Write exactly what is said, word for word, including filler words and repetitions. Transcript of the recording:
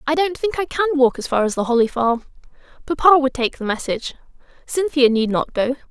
I don't think I can walk as far as the Holly Farm. Papa would take the message. Cynthia need not go.